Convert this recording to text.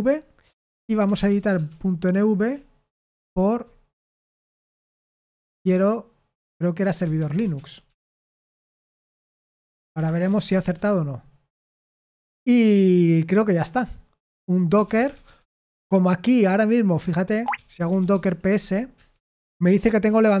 y vamos a editar .env por, creo que era servidor Linux. Ahora veremos si he acertado o no. Y creo que ya está. Un Docker, como aquí ahora mismo, fíjate, si hago un Docker PS, me dice que tengo levantado